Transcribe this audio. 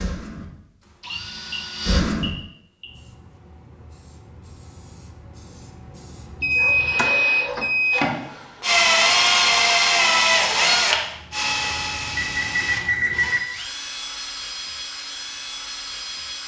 (no speech)